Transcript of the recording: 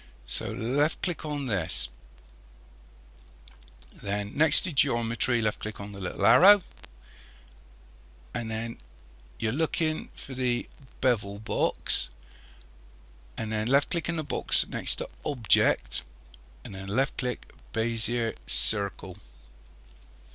So left click on this, then next to geometry left click on the little arrow, and then you're looking for the bevel box, and then left click in the box next to object, and then left click Bezier circle.